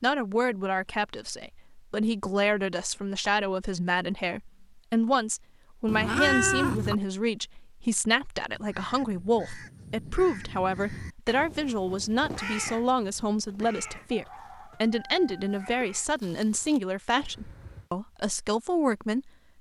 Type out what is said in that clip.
Not a word would our captive say, but he glared at us from the shadow of his matted hair. And once, when my hand seemed within his reach, he snapped at it like a hungry wolf. It proved, however, that our vigil was not to be so long as Holmes had led us to fear, and it ended in a very sudden and singular fashion. A skillful workman,